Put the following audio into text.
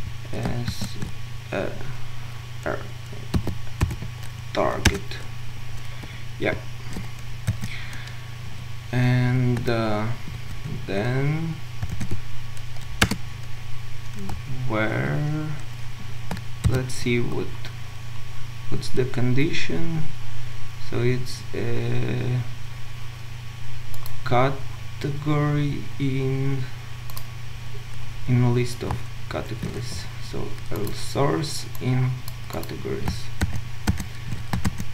as a target. Yeah, and then where, let's see what's the condition. So it's a category in list of categories. So I'll source in categories.